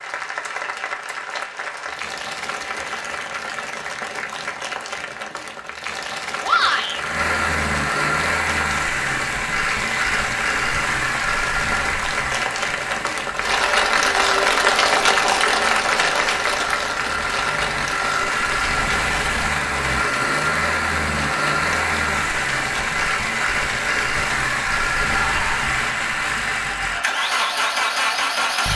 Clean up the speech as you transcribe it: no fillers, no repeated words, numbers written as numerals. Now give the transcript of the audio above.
(no speech)